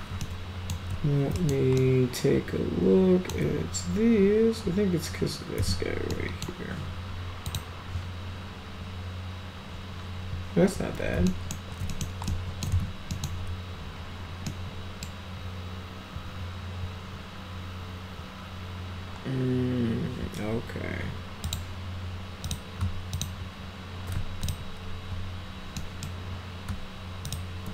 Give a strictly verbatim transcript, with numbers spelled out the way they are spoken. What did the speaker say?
Let me take a look at this. I think it's because of this guy right here. That's not bad. Mm, okay.